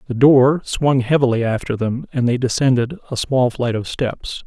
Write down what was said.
The door swung heavily after them, and they descended a small flight of steps.